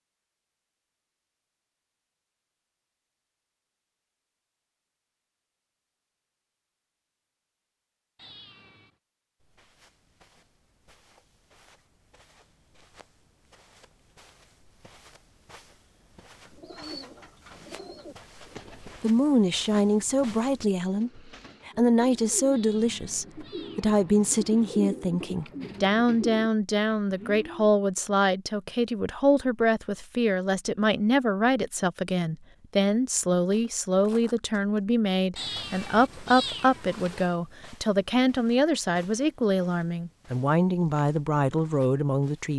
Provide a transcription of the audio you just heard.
The moon is shining so brightly, Alan, and the night is so delicious that I have been sitting here thinking. Down, down, down the great hall would slide till Katy would hold her breath with fear lest it might never right itself again. Then, slowly, slowly the turn would be made, and up, up, up it would go, till the cant on the other side was equally alarming. And winding by the bridle road among the trees,